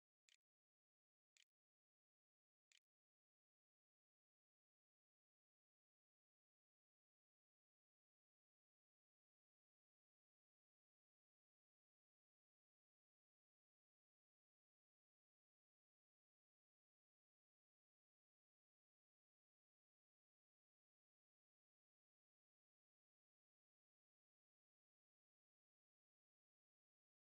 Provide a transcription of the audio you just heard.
(no speech)